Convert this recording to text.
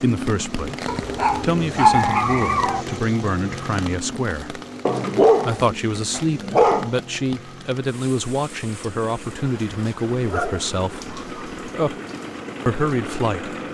In the first place, tell me if you sent a boy to bring Bernard to Crimea Square. I thought she was asleep, but she evidently was watching for her opportunity to make away with herself. Her hurried flight